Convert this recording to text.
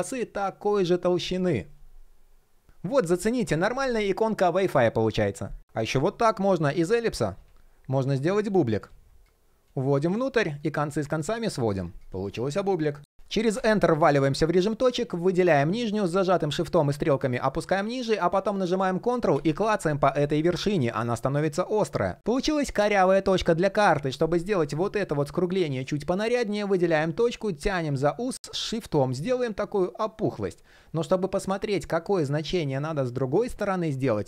такой же толщины. Вот, зацените, нормальная иконка Wi-Fi получается. А еще вот так можно из эллипса. Можно сделать бублик. Вводим внутрь и концы с концами сводим. Получился бублик. Через Enter вваливаемся в режим точек, выделяем нижнюю с зажатым шифтом и стрелками, опускаем ниже, а потом нажимаем Ctrl и клацаем по этой вершине, она становится острая. Получилась корявая точка для карты. Чтобы сделать вот это вот скругление чуть понаряднее, выделяем точку, тянем за ус с шифтом, сделаем такую опухлость. Но чтобы посмотреть, какое значение надо с другой стороны сделать,